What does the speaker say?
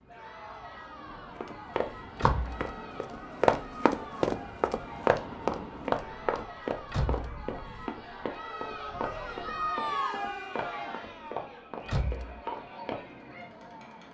(no speech)